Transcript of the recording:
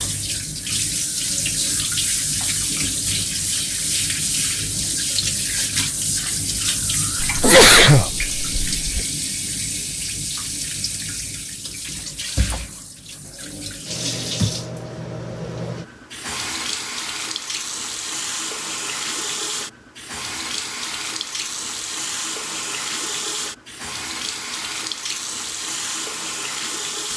(no speech)